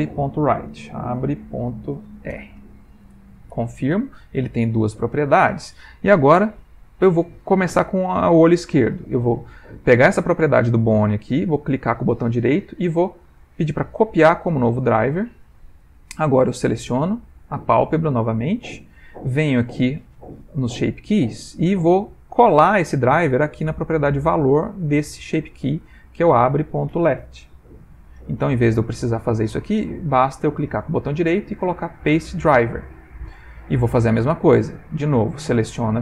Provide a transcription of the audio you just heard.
abre.write, confirmo, ele tem duas propriedades. E agora eu vou começar com o olho esquerdo. Eu vou pegar essa propriedade do Bonnie aqui, vou clicar com o botão direito e vou pedir para copiar como novo driver. Agora eu seleciono a pálpebra novamente, venho aqui nos Shape Keys e vou colar esse driver aqui na propriedade valor desse Shape Key, que é o abre.left. Então, em vez de eu precisar fazer isso aqui, basta eu clicar com o botão direito e colocar Paste Driver. E vou fazer a mesma coisa. De novo, seleciono